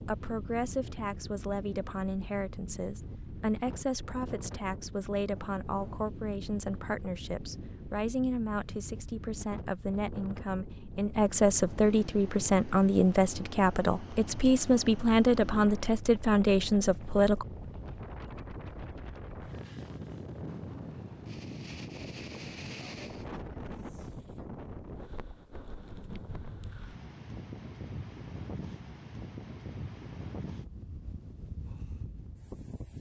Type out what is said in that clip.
a progressive tax was levied upon inheritances. An excess profits tax was laid upon all corporations and partnerships, rising in amount to 60% of the net income in excess of 33% on the invested capital. Its peace must be planted upon the tested foundations of political